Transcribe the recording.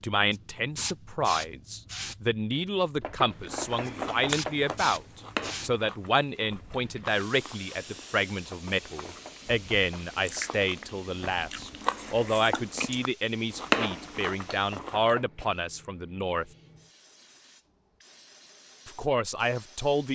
To my intense surprise, the needle of the compass swung violently about, so that one end pointed directly at the fragment of metal. Again I stayed till the last, although I could see the enemy's fleet bearing down hard upon us from the north. Of course, I have told the